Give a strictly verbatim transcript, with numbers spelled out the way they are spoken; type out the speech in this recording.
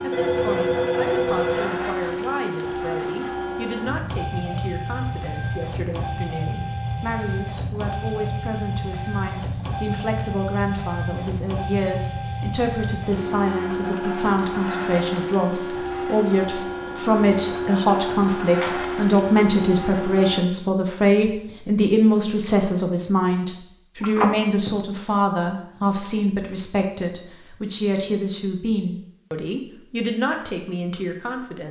At this point, I have cause to inquire why, Miss Brodie, you did not take me into your confidence yesterday afternoon. Marius, who had always present to his mind the inflexible grandfather of his early years, interpreted this silence as a profound concentration of wrath, albeit from it a hot conflict, and augmented his preparations for the fray in the inmost recesses of his mind. Should he remain the sort of father, half seen but respected, which he had hitherto been? You did not take me into your confidence.